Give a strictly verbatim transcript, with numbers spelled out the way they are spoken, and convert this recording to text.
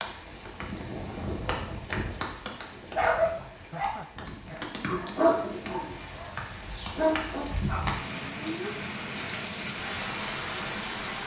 (no speech)